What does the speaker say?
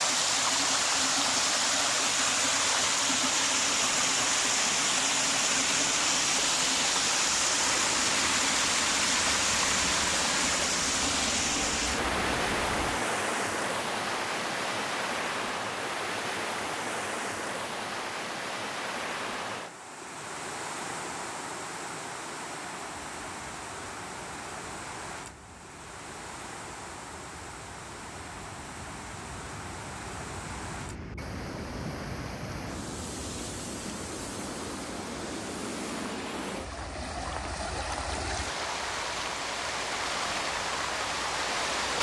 (no speech)